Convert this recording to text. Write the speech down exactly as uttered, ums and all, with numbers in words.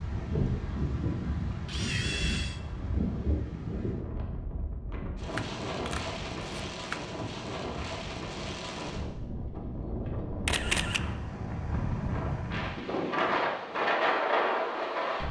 (no speech)